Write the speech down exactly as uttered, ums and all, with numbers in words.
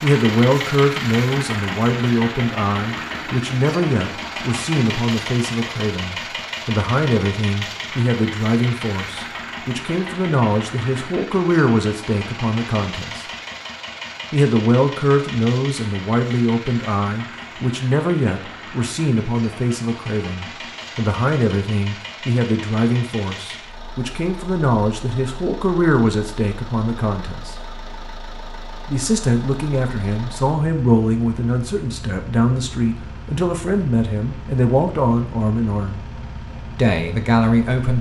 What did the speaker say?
He had the well-curved nose and the widely opened eye, which never yet were seen upon the face of a craven. And behind everything, he had the driving force, which came from the knowledge that his whole career was at stake upon the contest. He had the well-curved nose and the widely opened eye, which never yet were seen upon the face of a craven. And behind everything, he had the driving force, which came from the knowledge that his whole career was at stake upon the contest. The assistant, looking after him, saw him rolling with an uncertain step down the street until a friend met him, and they walked on arm in arm. Day, the gallery opened